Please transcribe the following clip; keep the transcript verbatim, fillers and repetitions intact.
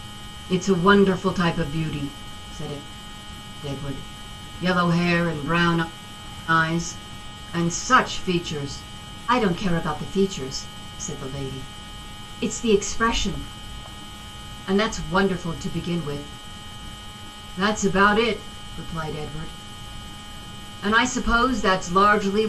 "It's a wonderful type of beauty," said Deadwood. "Yellow hair and brown eyes, and such features." "I don't care about the features," said the lady. "It's the expression. And that's wonderful to begin with." "That's about it," replied Edward. "And I suppose that's largely